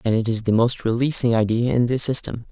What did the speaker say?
and it is the most releasing idea in this system.